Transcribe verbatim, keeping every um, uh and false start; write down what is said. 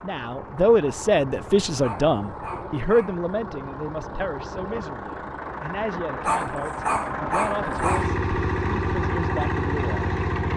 Now, though it is said that fishes are dumb, he heard them lamenting that they must perish so miserably, and as he had a kind heart, he ran off his horse and threw the prisoners back into the water.